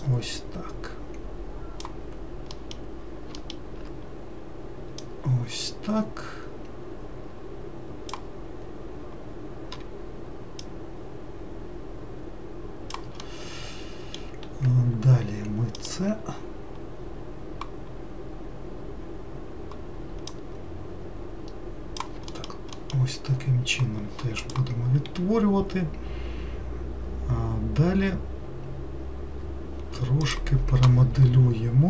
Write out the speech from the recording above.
Ось так. Ось так. Далі ми це. Так, ось таким чином теж будемо відтворювати. А далі трошки перемоделюємо.